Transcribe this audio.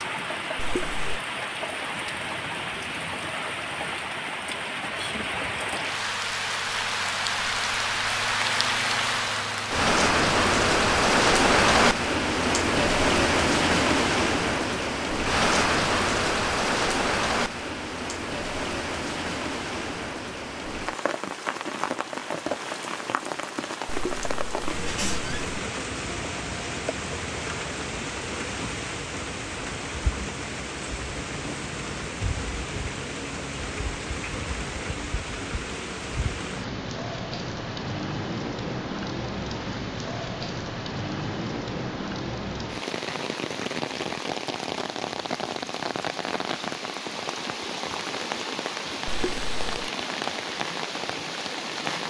(no speech)